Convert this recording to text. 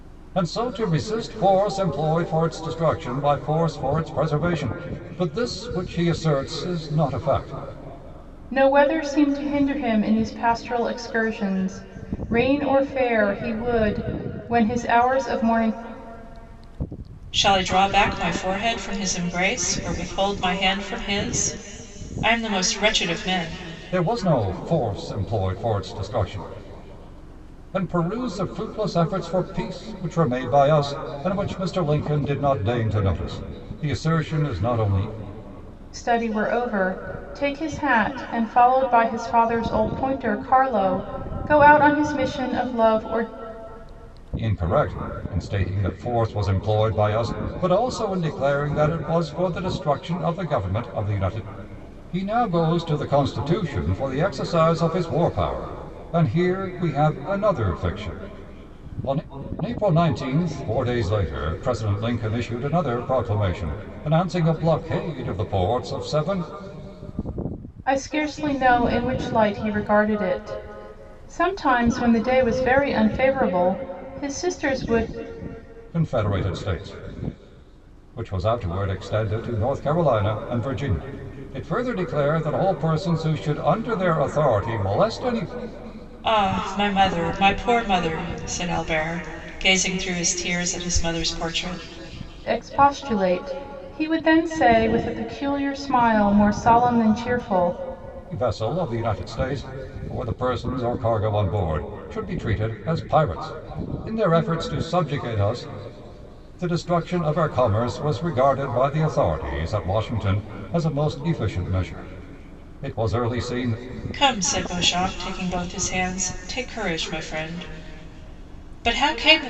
and so to resist force employed for its destruction by force for its preservation. But this which he asserts is not a fact. No weather seemed to hinder him in these pastoral excursions. Rain or fair, he would, when his hours of morning... Shall I draw back my forehead from his embrace, or withhold my hand from his? I am the most wretched of men. There was no force employed for its destruction. And peruse the fruitless efforts for peace which were made by us, and which Mr. Lincoln did not deign to notice. The assertion is not only... Study were over, take his hat, and followed by his father's old pointer, Carlo, go out on his mission of love or... Incorrect in stating that force was employed by us, but also in declaring that it was for the destruction of the government of the United... He now goes to the Constitution for the exercise of his war power. And here we have another fiction. On April 19th, 4 days later, President Lincoln issued another proclamation, announcing a blockade of the ports of 7... I scarcely know in which light he regarded it. Sometimes, when the day was very unfavorable, his sisters would... Confederated States, which was afterward extended to North Carolina and Virginia. It further declared that all persons who should under their authority molest any... Ah, my mother, my poor mother, said Albert, gazing through his tears at his mother's portrait. Expostulate. He would then say, with a peculiar smile, more solemn than cheerful, vessel of the United States, or the persons or cargo on board, should be treated as pirates. In their efforts to subjugate us, the destruction of our commerce was regarded by the authorities at Washington as a most efficient measure. It was early seen... Come, said Beauchamp, taking both his hands. Take courage, my friend. But how came...